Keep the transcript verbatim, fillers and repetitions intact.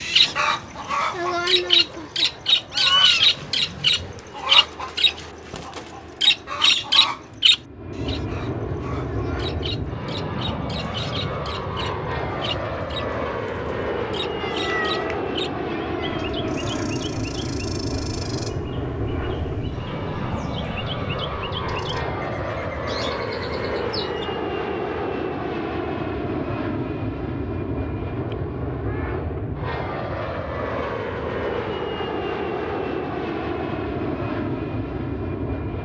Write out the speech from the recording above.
(no speech)